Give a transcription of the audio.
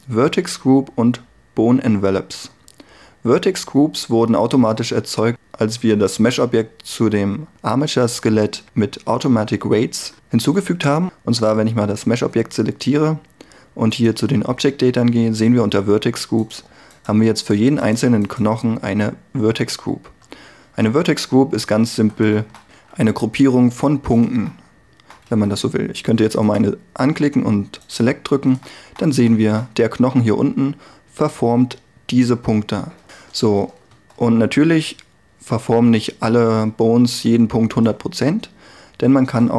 Vertex Group und Bone Envelopes. Vertex Groups wurden automatisch erzeugt, als wir das Mesh-Objekt zu dem Armature-Skelett mit Automatic Weights hinzugefügt haben. Und zwar, wenn ich mal das Mesh-Objekt selektiere und hier zu den Object-Datern gehe, sehen wir unter Vertex Groups, haben wir jetzt für jeden einzelnen Knochen eine Vertex Group. Eine Vertex Group ist ganz simpel eine Gruppierung von Punkten, wenn man das so will. Ich könnte jetzt auch mal eine anklicken und Select drücken, dann sehen wir, der Knochen hier unten verformt diese Punkte. So, und natürlich verformen nicht alle Bones jeden Punkt 100%, denn man kann